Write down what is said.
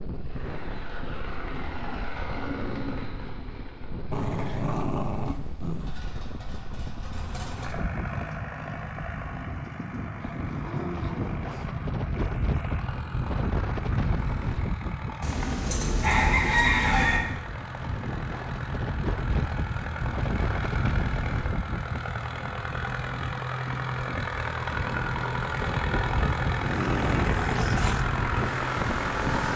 (no speech)